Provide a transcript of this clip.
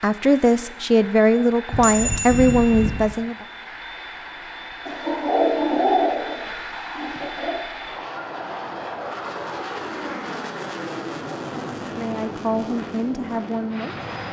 After this, she had very little quiet. Everyone was buzzing about. May I call him in to have one look?